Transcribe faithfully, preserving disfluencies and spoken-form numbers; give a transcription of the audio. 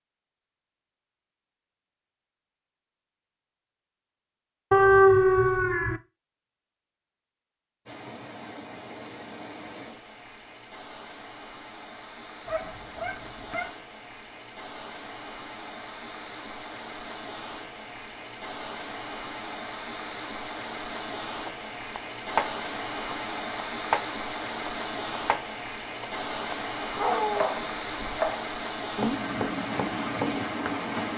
(no speech)